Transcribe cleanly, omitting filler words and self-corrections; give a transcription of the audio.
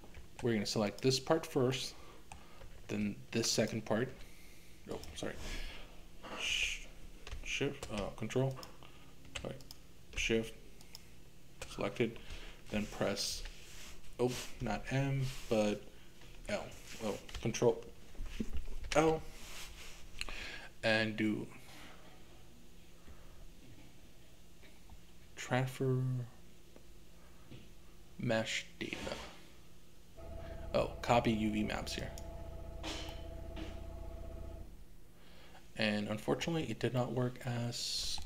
we're going to select this part first, then this second part. Oh, sorry. Shift, Control, right, Shift, selected, then press, oh, not M, but L. Oh, Control L, and do transfer mesh data. Oh, copy UV maps here. And unfortunately, it did not work as